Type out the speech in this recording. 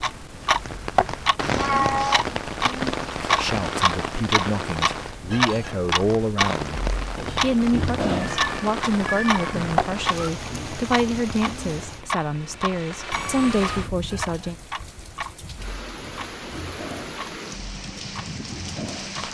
Shouts and repeated knockings re-echoed all around. She had many partners, walked in the garden with them impartially, divided her dances, sat on the stairs. Some days before she saw Jane.